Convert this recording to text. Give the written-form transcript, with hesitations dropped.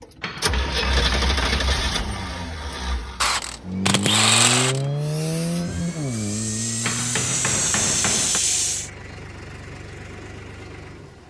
(no speech)